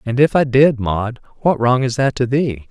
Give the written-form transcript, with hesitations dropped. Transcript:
And if I did, Maud, what wrong is that to thee?